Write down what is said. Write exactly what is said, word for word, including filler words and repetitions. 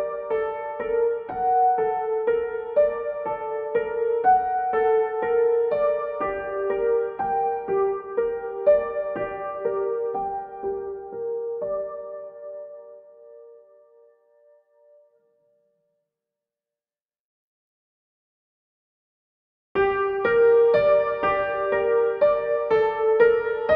(no speech)